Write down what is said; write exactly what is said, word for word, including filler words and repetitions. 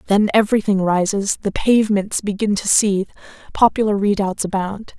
Then everything rises, the pavements begin to seethe, popular readouts abound.